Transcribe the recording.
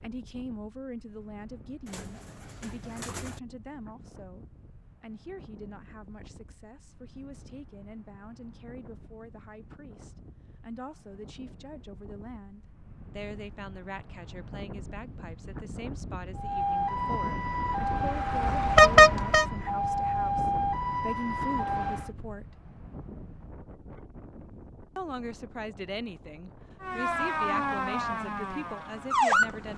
And he came over into the land of Gideon, and began to preach unto them also. And here he did not have much success, for he was taken and bound and carried before the high priest, and also the chief judge over the land. There they found the rat-catcher playing his bagpipes at the same spot as the evening before, and poured blood from house to house, begging food for his support. No longer surprised at anything, received the acclamations of the people as if he had never done